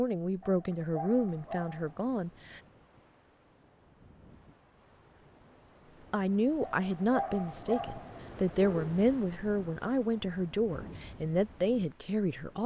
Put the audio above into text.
morning we broke into her room and found her gone, I knew I had not been mistaken, that there were men with her when I went to her door, and that they had carried her off.